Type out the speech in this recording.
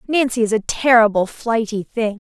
Nancy is a terrible, flighty thing.